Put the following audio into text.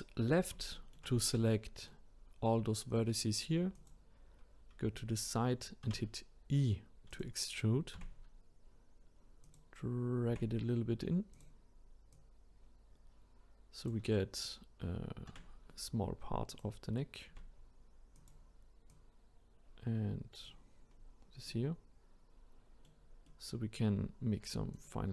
left to select all those vertices here. Go to the side and hit E to extrude. Drag it a little bit in. So we get a small part of the neck. And this here. So we can make some final